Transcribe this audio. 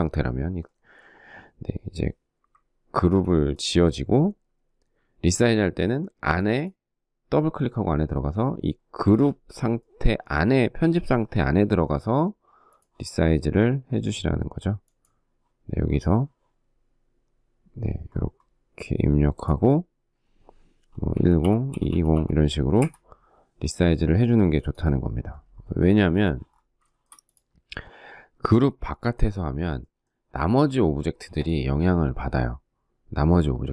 상태라면 네, 이제 그룹을 지어지고 리사이즈 할 때는 안에 더블 클릭하고 안에 들어가서 이 그룹 상태 안에 편집 상태 안에 들어가서 리사이즈를 해주시라는 거죠. 네, 여기서 네, 이렇게 입력하고 10, 220 이런 식으로 리사이즈를 해주는 게 좋다는 겁니다. 왜냐하면 그룹 바깥에서 하면 나머지 오브젝트들이 영향을 받아요. 나머지 오브젝트